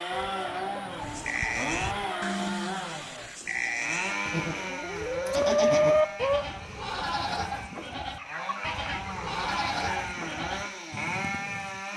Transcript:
(no speech)